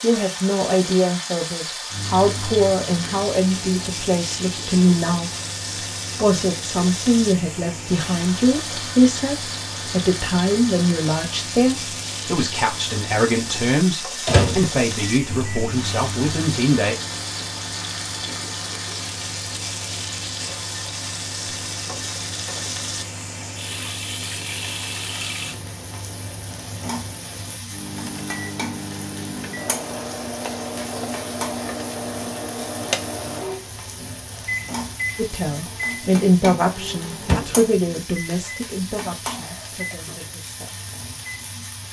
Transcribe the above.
You have no idea, Herbert, how poor and how empty the place looked to me now. Was it something you had left behind you, he said, at the time when you lodged there? It was couched in arrogant terms, and bade the youth report himself within 10 days. Hotel, an interruption, a trivial domestic interruption, pretended he said.